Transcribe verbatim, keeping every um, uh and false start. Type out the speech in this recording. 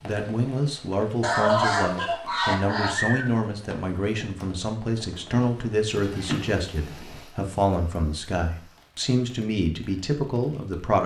that wingless larval forms of life, in numbers so enormous that migration from some place external to this earth is suggested, have fallen from the sky, seems to me to be typical of the product